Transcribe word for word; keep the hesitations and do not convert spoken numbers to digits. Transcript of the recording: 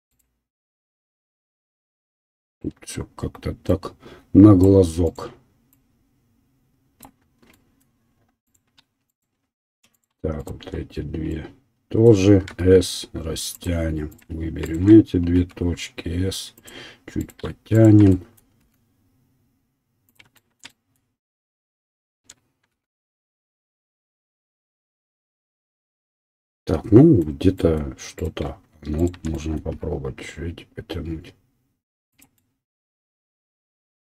Тут все как-то так на глазок. Так, вот эти две тоже S растянем. Выберем эти две точки S. Чуть подтянем. Так, ну где-то что-то, ну, можно попробовать еще эти потянуть.